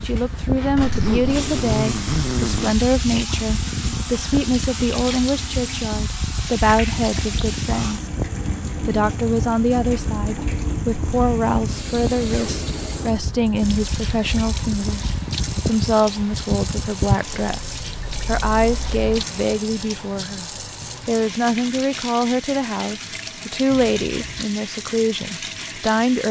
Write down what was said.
She looked through them at the beauty of the day, the splendor of nature, the sweetness of the old English churchyard, the bowed heads of good friends. The doctor was on the other side, with poor Ralph's further wrist resting in his professional fingers, themselves in the folds of her black dress. Her eyes gazed vaguely before her. There was nothing to recall her to the house. The two ladies, in their seclusion, dined